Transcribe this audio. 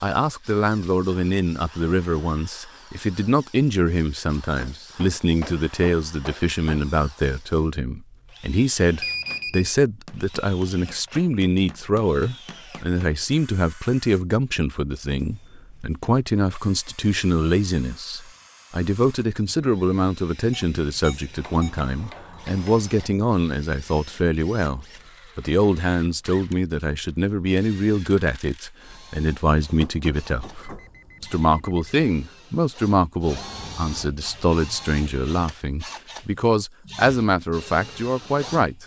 I asked the landlord of an inn up the river once if it did not injure him sometimes, listening to the tales that the fishermen about there told him. And he said, they said that I was an extremely neat thrower, and that I seemed to have plenty of gumption for the thing, and quite enough constitutional laziness. I devoted a considerable amount of attention to the subject at one time, and was getting on, as I thought, fairly well. But the old hands told me that I should never be any real good at it, and advised me to give it up. Most remarkable thing, most remarkable, answered the stolid stranger, laughing, because, as a matter of fact, you are quite right.